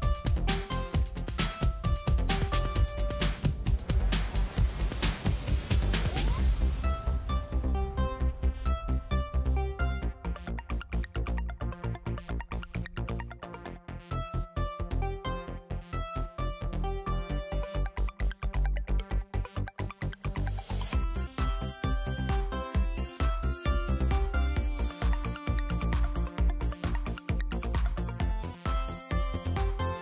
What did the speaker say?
(no speech)